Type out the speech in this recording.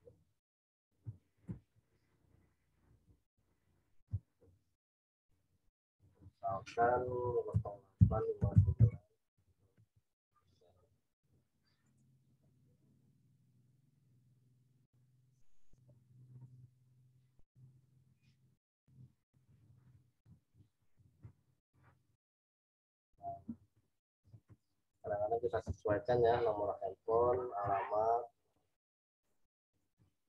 Misalkan 0,859. Kadang-kadang kita sesuaikan ya nomor handphone, alamat,